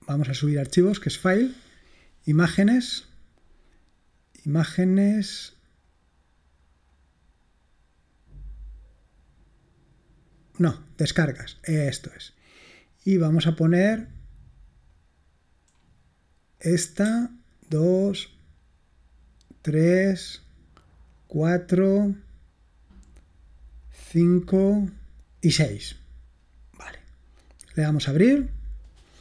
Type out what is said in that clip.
vamos a subir archivos, que es File, Imágenes, no, Descargas, esto es. Y vamos a poner esta, 2, 3, 4, 5 y 6. Vale. Le damos a abrir.